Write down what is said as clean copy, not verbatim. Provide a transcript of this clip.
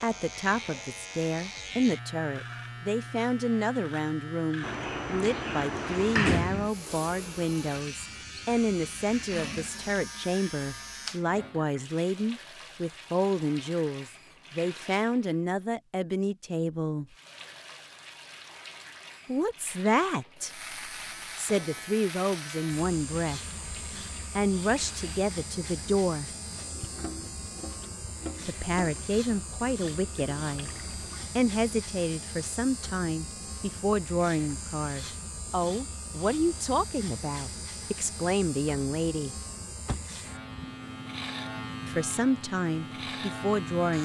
At the top of the stair, in the turret, they found another round room, lit by 3 narrow barred windows, and in the center of this turret chamber, likewise laden with gold and jewels, they found another ebony table. "What's that?" said the 3 rogues in one breath, and rushed together to the door. The parrot gave him quite a wicked eye, and hesitated for some time before drawing the card. "Oh, what are you talking about?" exclaimed the young lady. For some time before drawing